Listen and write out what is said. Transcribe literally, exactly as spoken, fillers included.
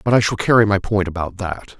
but I shall carry my point about that.